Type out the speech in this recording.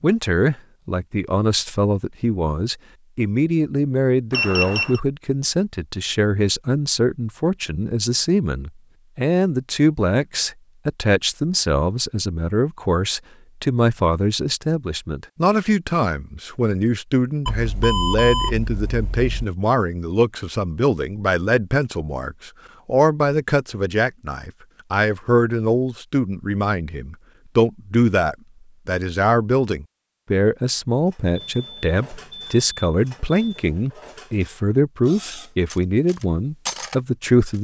Winter, like the honest fellow that he was, immediately married the girl who had consented to share his uncertain fortune as a seaman, and the two blacks attached themselves, as a matter of course, to my father's establishment. Not a few times, when a new student has been led into the temptation of marring the looks of some building by lead pencil marks, or by the cuts of a jackknife, I have heard an old student remind him, "Don't do that. That is our building." Bear a small patch of damp, discolored planking, a further proof, if we needed one, of the truth of